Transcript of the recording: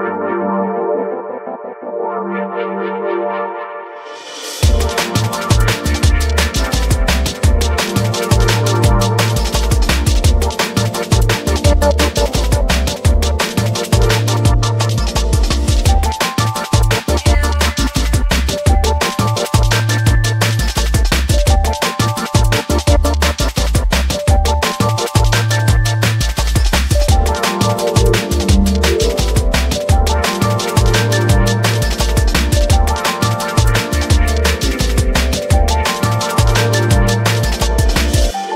(no speech)